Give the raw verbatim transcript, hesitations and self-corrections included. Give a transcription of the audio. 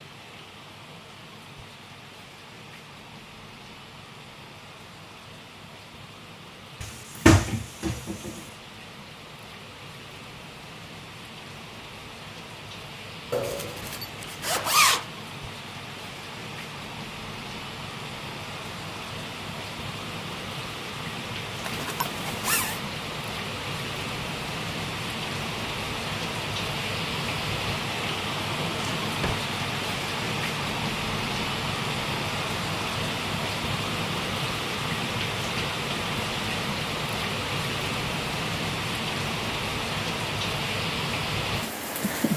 (no speech)